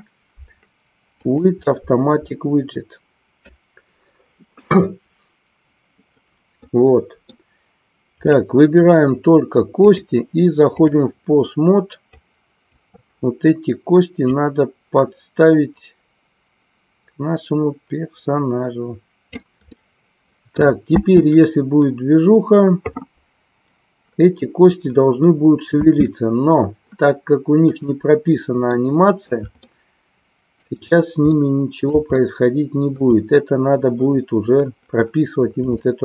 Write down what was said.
with automatic widget. Вот. Так, выбираем только кости и заходим в Pose Mode. Вот эти кости надо подставить к нашему персонажу. Так, теперь, если будет движуха, эти кости должны будут шевелиться. Но, так как у них не прописана анимация, сейчас с ними ничего происходить не будет. Это надо будет уже прописывать им вот эту